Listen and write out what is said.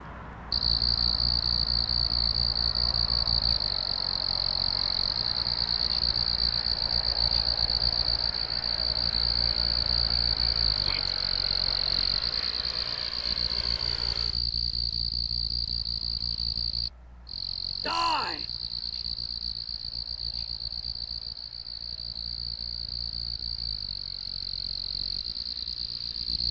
Die!